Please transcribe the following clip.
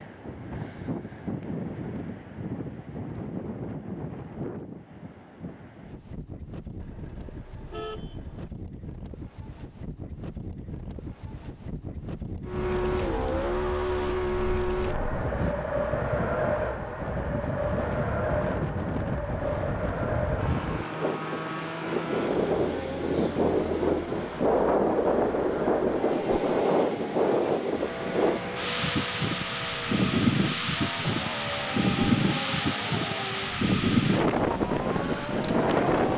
(no speech)